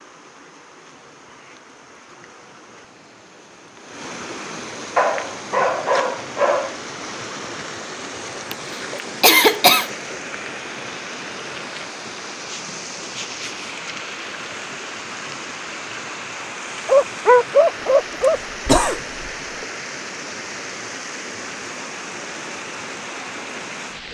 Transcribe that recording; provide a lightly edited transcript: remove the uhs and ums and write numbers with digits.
(no speech)